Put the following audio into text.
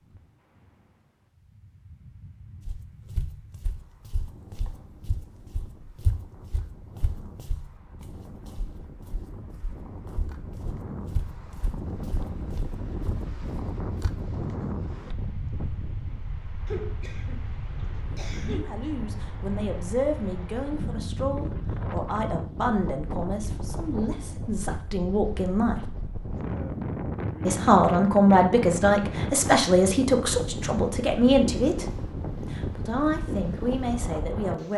Halloos when they observe me going for a stroll, or I'd abandon commerce for some less exacting walk in life. It's hard on Comrade Bickersdyke, especially as he took such trouble to get me into it. But I think we may say that we are well